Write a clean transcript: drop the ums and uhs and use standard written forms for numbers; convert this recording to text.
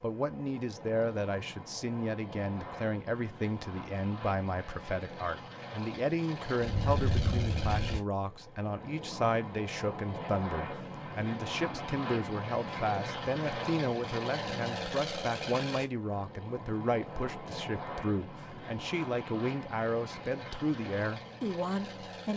But what need is there that I should sin yet again, declaring everything to the end by my prophetic art? And the eddying current held her between the clashing rocks, and on each side they shook and thundered, and the ship's timbers were held fast. Then Athena with her left hand thrust back one mighty rock, and with her right pushed the ship through, and she, like a winged arrow, sped through the air.